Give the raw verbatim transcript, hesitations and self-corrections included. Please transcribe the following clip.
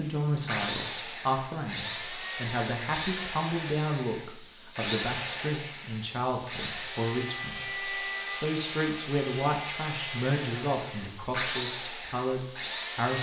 domiciles are framed, and have the happy tumble down look of the back streets in Charleston or Richmond, those streets where the white trash merges off into prosperous, coloured, aristocratic